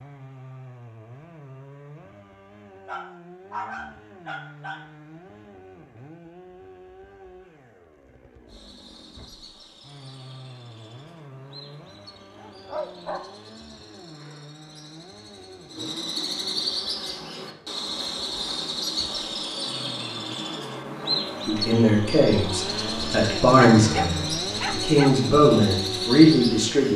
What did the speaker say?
In their caves at Barnesville, King's bowmen freely distributed